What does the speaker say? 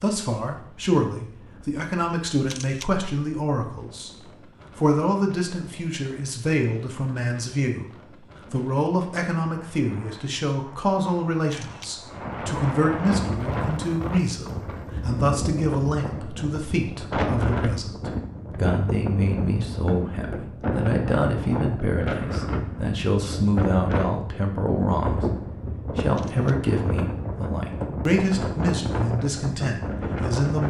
Thus far, surely, the economic student may question the oracles. For though the distant future is veiled from man's view, the role of economic theory is to show causal relations, to convert mystery into reason, and thus to give a lamp to the feet of the present. God, they made me so happy that I doubt if even paradise, that shall smooth out all temporal wrongs, shall ever give me the light. The greatest misery and discontent is in the